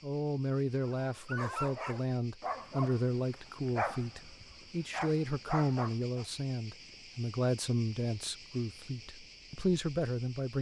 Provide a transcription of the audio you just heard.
Oh, merry their laugh when they felt the land under their light, cool feet. Each laid her comb on the yellow sand, and the gladsome dance grew fleet. Please her better than by bringing